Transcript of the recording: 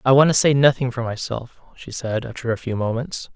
"I want to say nothing for myself," she said after a few moments.